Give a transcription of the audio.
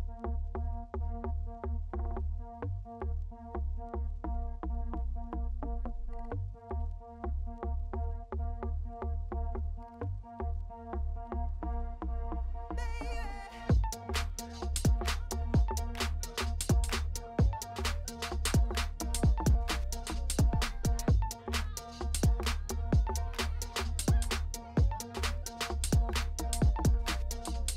(no speech)